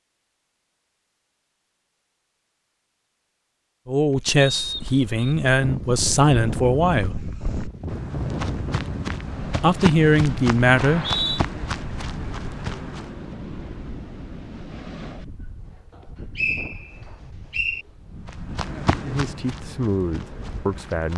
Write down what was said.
Whole chest heaving and was silent for a while. After hearing the matter, his teeth smooth, works bad.